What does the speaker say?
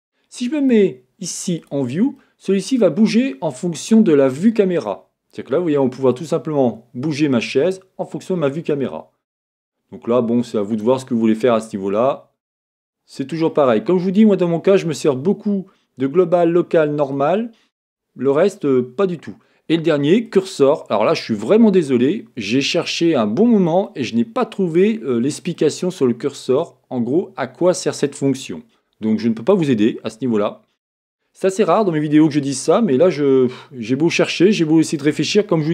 Si je me mets ici en View, celui-ci va bouger en fonction de la vue caméra. C'est que là, vous voyez, on va pouvoir tout simplement bouger ma chaise en fonction de ma vue caméra. Donc là, bon, c'est à vous de voir ce que vous voulez faire à ce niveau-là. C'est toujours pareil. Comme je vous dis, moi, dans mon cas, je me sers beaucoup de global, local, normal. Le reste, pas du tout. Et le dernier, cursor. Alors là, je suis vraiment désolé. J'ai cherché un bon moment et je n'ai pas trouvé l'explication sur le cursor. En gros, à quoi sert cette fonction. Donc, je ne peux pas vous aider à ce niveau-là. C'est assez rare dans mes vidéos que je dise ça, mais là, j'ai beau chercher, j'ai beau essayer de réfléchir, comme je vous